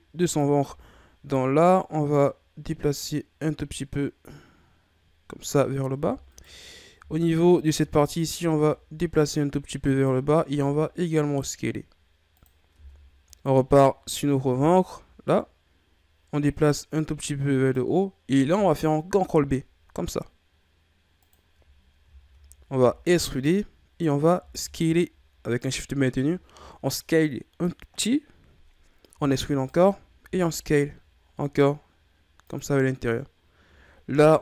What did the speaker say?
220 dans là. On va déplacer un tout petit peu comme ça vers le bas. Au niveau de cette partie ici, on va déplacer un tout petit peu vers le bas et on va également scaler. On repart sur notre ventre, là. On déplace un tout petit peu vers le haut et là on va faire un CTRL B, comme ça. On va extruder et on va scaler avec un shift maintenu. On scale un petit, on extrude encore et on scale encore, comme ça à l'intérieur. Là